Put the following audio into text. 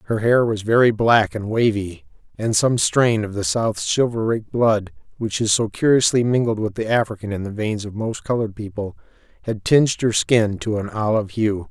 Her hair was very black and wavy, and some strain of the South's chivalric blood, which is so curiously mingled with the African in the veins of most colored people, had tinged her skin to an olive hue.